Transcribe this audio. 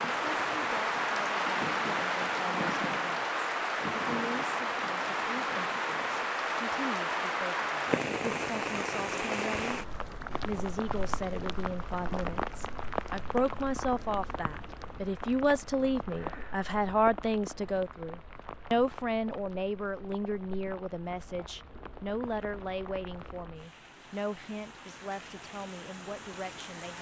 because we get excited by realizing almost at once. It remains simple for 3 principles. Continues before cooking. Is tossing saucepan ready? Mrs. Eagles said it would be in 5 minutes. I've broke myself off that, but if you was to leave me, I've had hard things to go through. No friend or neighbor lingered near with a message. No letter lay waiting for me. No hint was left to tell me in what direction they